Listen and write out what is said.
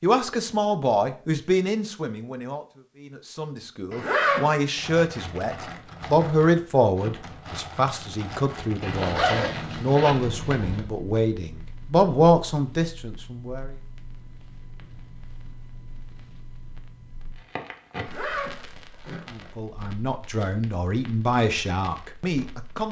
You ask a small boy who's been in swimming when he ought to have been at Sunday school why his shirt is wet. Bob hurried forward as fast as he could through the water, no longer swimming but wading. Bob walked some distance from where he... Uncle, I'm not drowned or eaten by a shark. Me, a